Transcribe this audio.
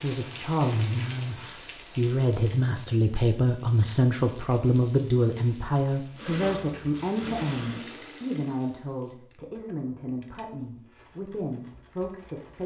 He was a charming man. He read his masterly paper on the central problem of the dual empire. He wrote it from end to end, even, I am told, to Islington and Putney. Within, folks sit